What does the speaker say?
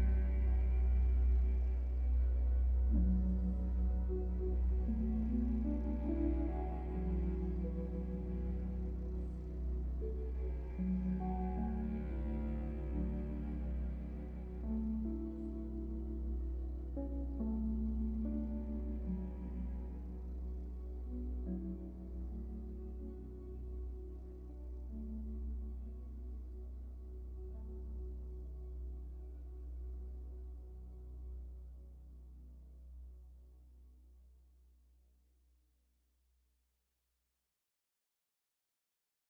(no speech)